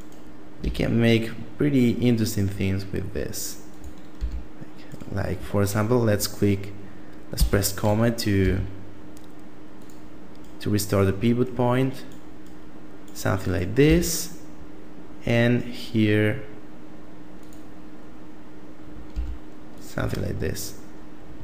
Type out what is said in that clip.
we can make pretty interesting things with this. Like for example, let's press comma to restore the pivot point, something like this, and here something like this.